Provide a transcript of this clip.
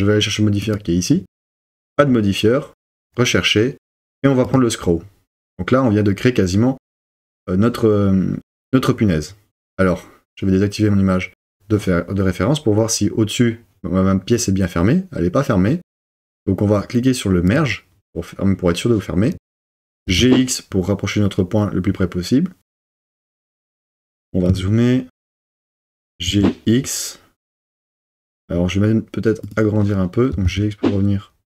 Je vais aller chercher le modifier qui est ici. Pas de modifier. Rechercher. Et on va prendre le scroll. Donc là, on vient de créer quasiment notre punaise. Alors, je vais désactiver mon image de référence pour voir si au-dessus, ma pièce est bien fermée. Elle n'est pas fermée. Donc on va cliquer sur le merge pour être sûr de vous fermer. GX pour rapprocher notre point le plus près possible. On va zoomer. GX. Alors je vais même peut-être agrandir un peu. Donc GX pour revenir